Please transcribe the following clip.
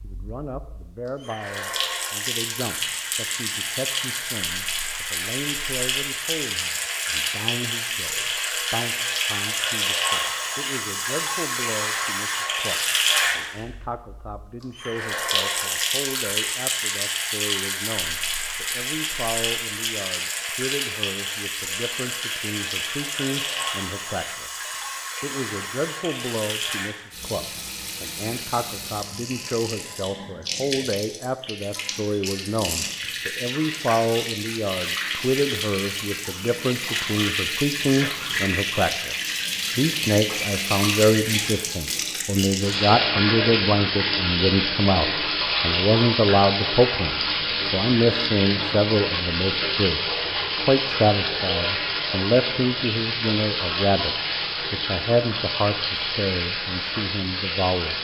He would run up the bare boughs and give a jump, expecting to catch and swing, but the lame tail wouldn't hold him, and down he goes, bounced on through the forest. It was a dreadful blow to Mrs. Cluck, and Aunt Cockletop didn't show herself for a whole day after that story was known, for every fowl in the yard twitted her with the difference between her preaching and her practice. It was a dreadful blow to Mrs. Cluck, and Aunt Cockletop didn't show herself for a whole day after that story was known, for every fowl in the yard twitted her with the difference between her preaching and her practice. These snakes I found very interesting, only they got under their blanket and wouldn't come out, and I wasn't allowed to poke them, so I missed seeing several of the most curious. Quite satisfied, and left him to his dinner of rabbit, which I hadn't the heart to stay and see him devour.